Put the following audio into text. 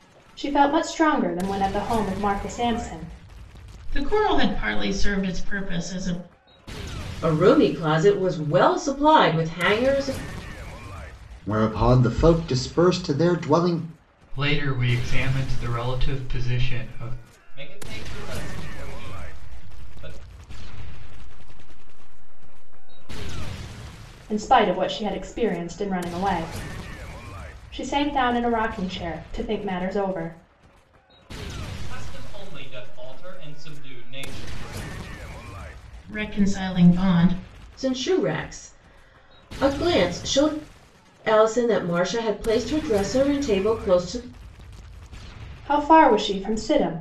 She felt much stronger than when at the home of Martha Sampson. The coral had partly served its purpose as a roomy closet was well supplied with hangers, whereupon the folk dispersed to their dwelling. Later we examined the relative position of in spite of what she had experienced in running away. She sank down in a rocking chair to think matters over. Custom only doth alter and subdue nature. Reconciling bond. And shoe racks. A glance showed Allison that Marcia had placed her dresser and table close to... How far was she from Sidham?